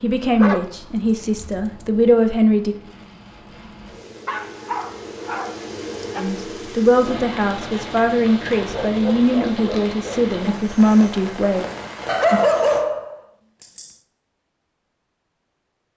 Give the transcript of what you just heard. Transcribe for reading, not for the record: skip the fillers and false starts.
He became rich, and his sister, the widow of Henry declined. The wealth of the house was farther increased by the union of her daughter Sybil with Marmaduke Wade.